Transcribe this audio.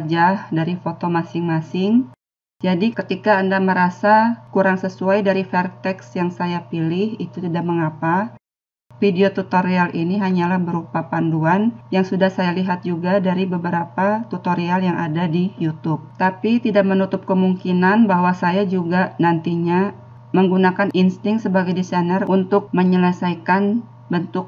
saja dari foto masing-masing. Jadi ketika Anda merasa kurang sesuai dari vertex yang saya pilih, itu tidak mengapa. Video tutorial ini hanyalah berupa panduan yang sudah saya lihat juga dari beberapa tutorial yang ada di YouTube. Tapi tidak menutup kemungkinan bahwa saya juga nantinya menggunakan insting sebagai desainer untuk menyelesaikan bentuk